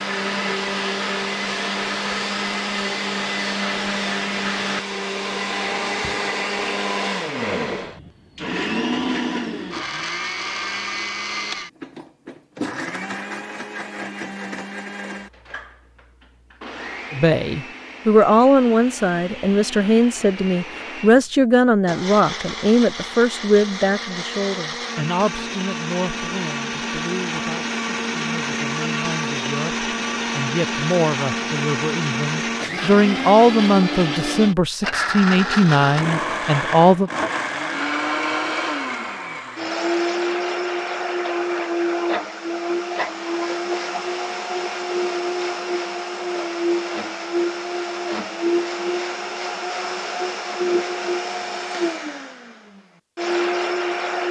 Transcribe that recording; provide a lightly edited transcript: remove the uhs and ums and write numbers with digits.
Bay. We were all on one side, and Mr. Haynes said to me, "Rest your gun on that rock and aim at the first rib back of the shoulder." An obstinate north wind blew about 60 meters of the main lines of Europe, and yet more left the river England. During all the month of December 1689, and all the